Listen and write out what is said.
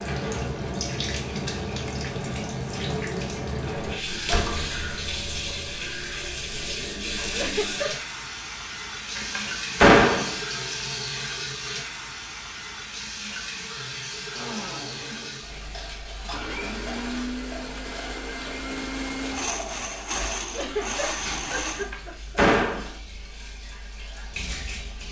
(no speech)